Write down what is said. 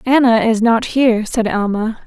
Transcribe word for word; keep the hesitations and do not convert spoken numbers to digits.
"Anna is not here," said Alma.